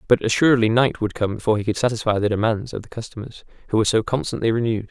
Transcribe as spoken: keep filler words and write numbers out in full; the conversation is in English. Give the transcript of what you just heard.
but assuredly night would come before he could satisfy the demands of the customers, who were so constantly renewed.